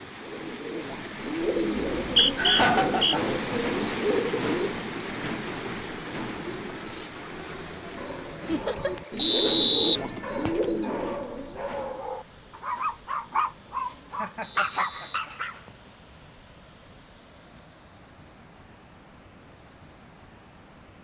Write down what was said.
(no speech)